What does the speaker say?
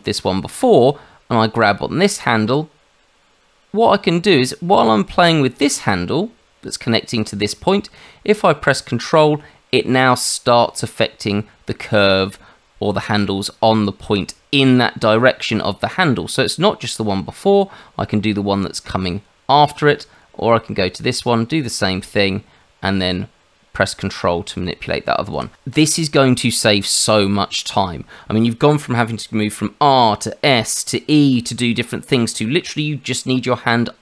this one before and I grab on this handle, what I can do is, while I'm playing with this handle that's connecting to this point, if I press Control, it now starts affecting the curve or the handles on the point in that direction of the handle. So it's not just the one before, I can do the one that's coming after it, or I can go to this one, do the same thing, and then press Control to manipulate that other one. This is going to save so much time. I mean, you've gone from having to move from R to S to E to do different things to literally you just need your hand